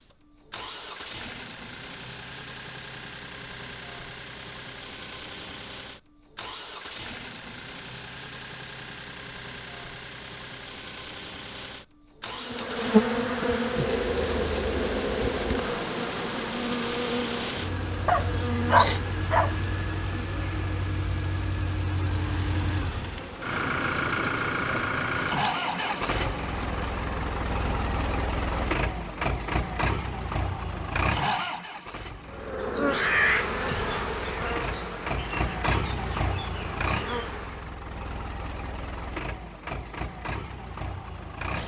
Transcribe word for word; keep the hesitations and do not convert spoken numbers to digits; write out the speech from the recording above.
(no speech)